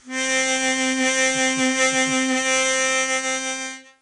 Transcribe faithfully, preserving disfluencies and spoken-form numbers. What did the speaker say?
(no speech)